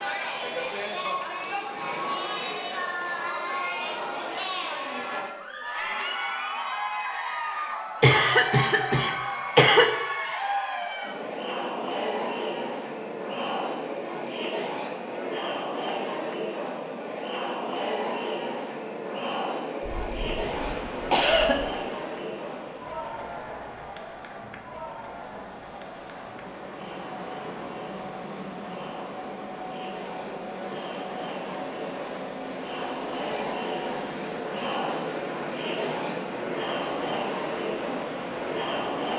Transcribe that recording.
(no speech)